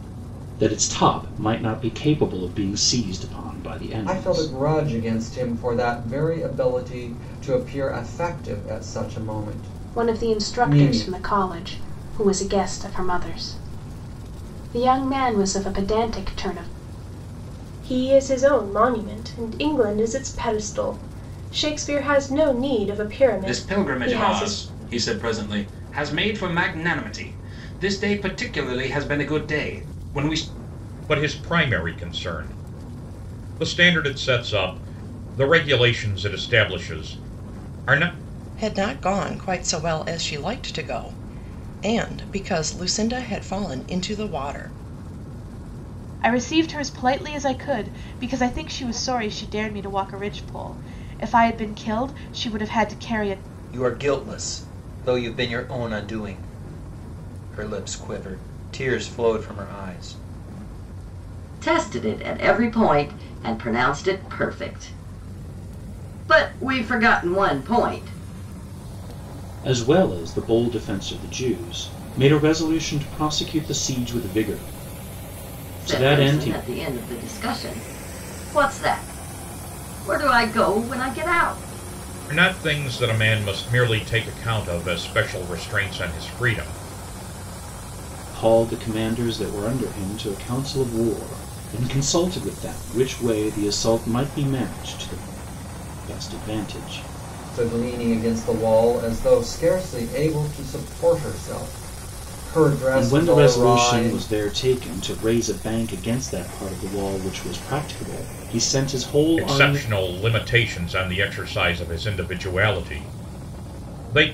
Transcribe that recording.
that its top might not be capable of being seized upon by the enemies. I felt a grudge against him for that very ability to appear effective at such a moment. One of the instructors from the college, who was a guest of her mother's. The young man was of a pedantic turn of... He is his own monument, and England is its pedestal. Shakespeare has no need of a pyramid. This pilgrimage of ours, he said presently, has made for magnanimity. This day particularly has been a good day. But his primary concern, the standard it sets up, the regulations it establishes, had not gone quite so well as she liked to go, and because Lucinda had fallen into the water. I received her as politely as I could, because I think she was sorry she dared me to walk a ridgepole. If I had been killed, she would have had to carry it. You are guiltless, though you've been your own undoing. Her lips quivered. Tears flowed from her eyes. Tested it at every point and pronounced it perfect. But we've forgotten one point. As well as the bold defense of the Jews, made a resolution to prosecute the siege with vigor. To that end, at the end of the discussion, what's that? Where do I go when I get out? Are not things that a man must merely take account of as special restraints on his freedom. Called the commanders that were under him to a council of war, and consulted with them which way the assault might be managed to the best advantage. Stood leaning against the wall as though scarcely able to support herself. Her dress and when the resolution was there taken to raise a bank against that part of the wall which was practicable, he sent his whole army... Exceptional limitations on the exercise of his individuality.